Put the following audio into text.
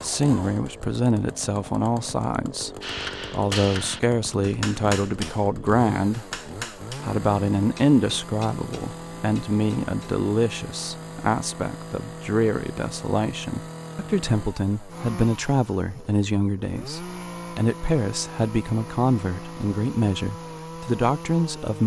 Scenery which presented itself on all sides, although scarcely entitled to be called grand, had about it an indescribable, and to me a delicious, aspect of dreary desolation. Dr. Templeton had been a traveler in his younger days, and at Paris had become a convert in great measure to the doctrines of